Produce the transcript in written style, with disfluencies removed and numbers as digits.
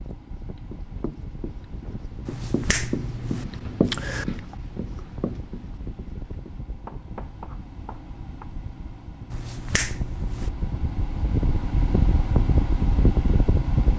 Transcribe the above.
(no speech)